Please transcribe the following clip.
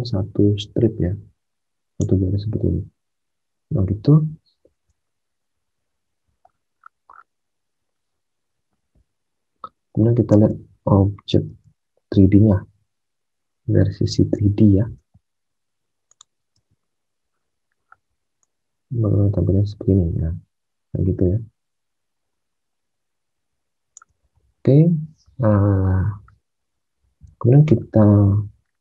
satu strip ya, satu baris seperti ini. Nah gitu. Kemudian kita lihat objek 3D-nya dari sisi 3D ya. Tampilnya seperti ini ya, nah gitu ya. Oke, kemudian kita